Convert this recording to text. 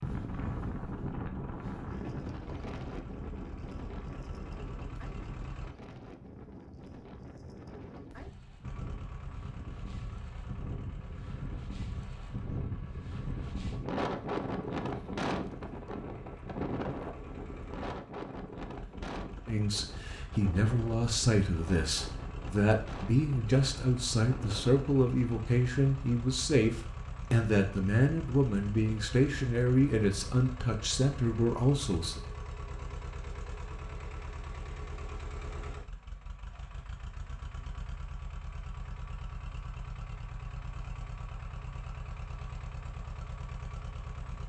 He never lost sight of this, that being just outside the circle of evocation, he was safe, and that the man and woman being stationary in its untouched center were also safe.